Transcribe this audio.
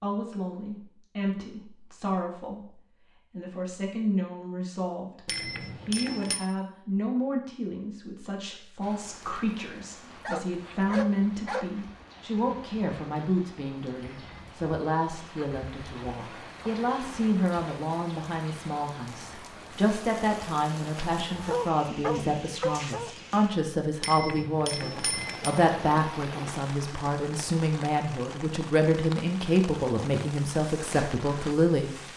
always lonely, empty, sorrowful, and the forsaken gnome resolved he would have no more dealings with such false creatures as he had found men to be. She won't care for my boots being dirty, so at last he elected to walk. He had last seen her on the lawn behind the small house, just at that time when her passion for Crosby was at the strongest, conscious of his hobbledehoyhood, of that backwardness on his part in assuming manhood which had rendered him incapable of making himself acceptable to Lily.